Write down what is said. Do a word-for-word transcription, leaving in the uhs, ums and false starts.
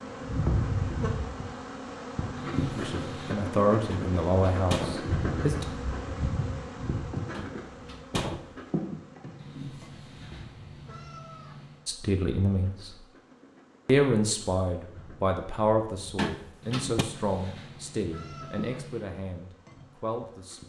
There's an authority in the lower house. Is it? Deadly enemies. Here inspired by the power of the sword, in so strong, steady, and expert a hand, quelled the